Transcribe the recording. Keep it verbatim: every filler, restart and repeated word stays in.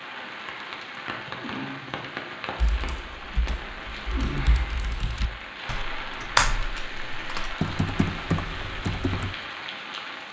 (no speech)